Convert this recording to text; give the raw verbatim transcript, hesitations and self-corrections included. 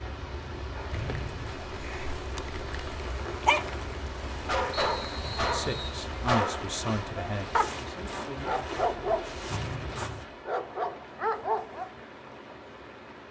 Six. Ice was sighted ahead.